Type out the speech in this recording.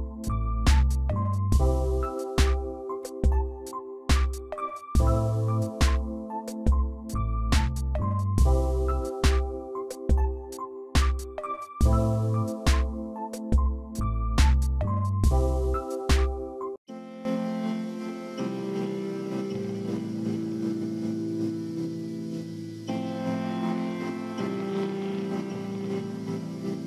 (no speech)